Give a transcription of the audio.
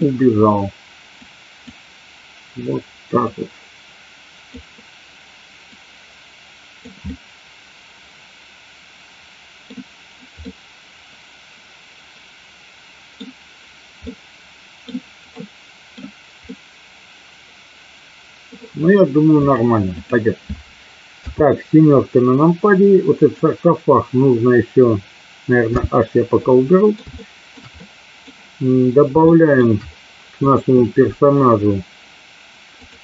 убежал. Вот так вот. Ну, я думаю, нормально пойдет. Так, семерка на нампаде. Вот этот саркофаг нужно еще, наверное, аж я пока уберу. Добавляем к нашему персонажу